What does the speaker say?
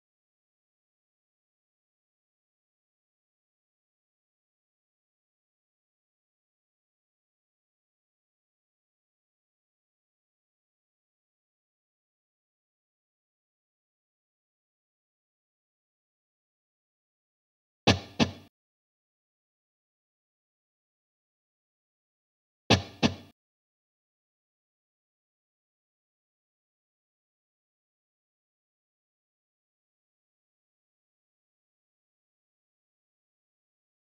(no speech)